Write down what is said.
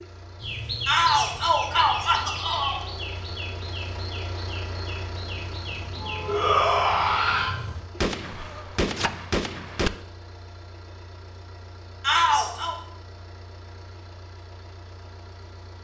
Ow! Ow! Ow! Ow! Ow! Ow!